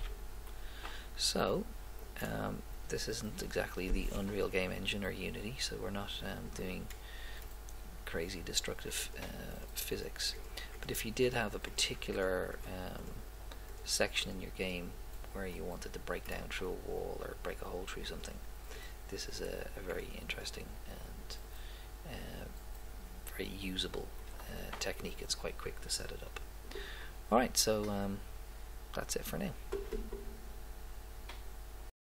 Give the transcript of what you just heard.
So this isn't exactly the Unreal game engine or Unity, so we're not doing crazy destructive physics. But if you did have a particular section in your game where you wanted to break down through a wall or break a hole through something, this is a very interesting and very usable technique. It's quite quick to set it up. Alright, so that's it for now.